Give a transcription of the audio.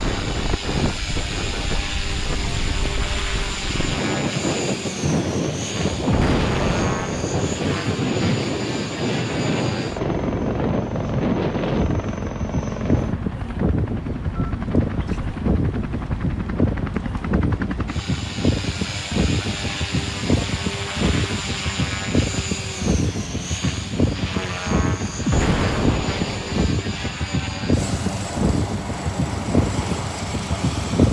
(no speech)